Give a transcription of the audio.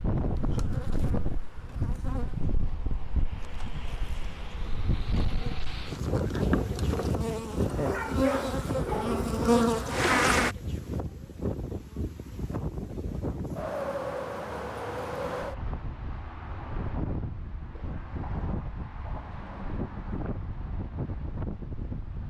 (no speech)